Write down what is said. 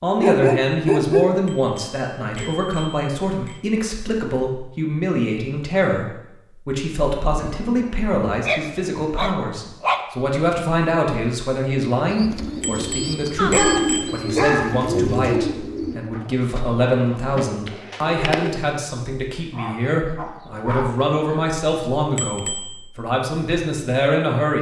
On the other hand, he was more than once that night overcome by a sort of inexplicable, humiliating terror, which he felt positively paralyzed his physical powers. So what you have to find out is whether he is lying or speaking the truth. What he says he wants to buy it, and would give 11,000. If I hadn't had something to keep me here, I would have run over myself long ago, for I've some business there in a hurry.